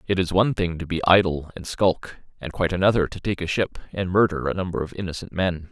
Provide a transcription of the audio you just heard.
It is one thing to be idle and skulk, and quite another to take a ship and murder a number of innocent men.